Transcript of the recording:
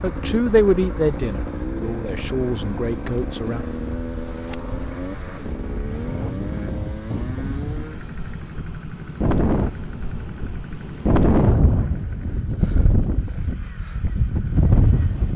But true, they would eat their dinner, with all their shawls and greatcoats around.